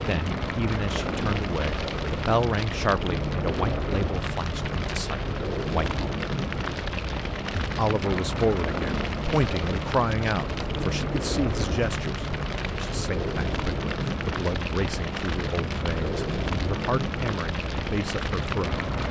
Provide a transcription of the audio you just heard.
Then, even as she turned away, the bell rang sharply, and a white label flashed into sight: Whitehall. And Oliver was forward again, pointing and crying out, for she could see his gestures. She sank back quickly, the blood racing through her old veins, and her heart hammering at the base of her throat.